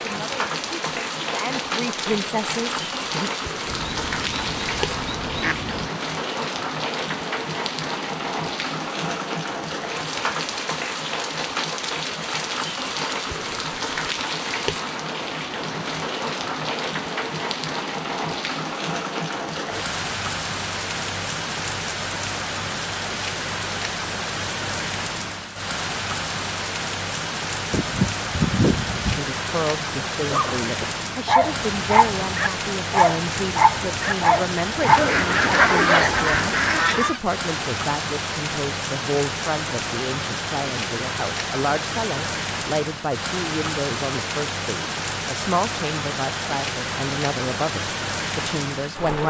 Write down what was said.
And 3 princesses. The pearls just sitting for you. I should have been very unhappy if Warren treated to obtain a remembrance of me at Grimma's Grove. His apartment was that which composed the whole front of the ancient triangular house, a large salon, lighted by 2 windows on the first stage, a small chamber by the side of it, and another above it. The chambers, when